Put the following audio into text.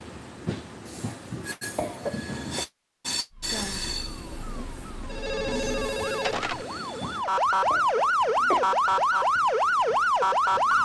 (no speech)